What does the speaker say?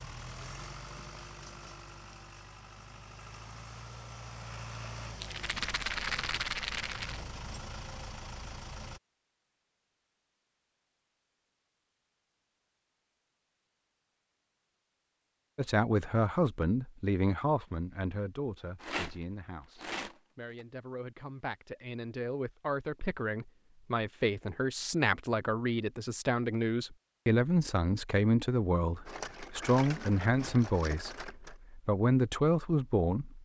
Set out with her husband, leaving Halfman and her daughter Kitty in the house. Marion Devereux had come back to Annandale with Arthur Pickering. My faith in her snapped like a reed at this astounding news. 11 sons came into the world, strong and handsome boys. But when the 12th was born,